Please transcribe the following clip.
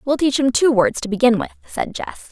"We'll teach him 2 words to begin with," said Jess.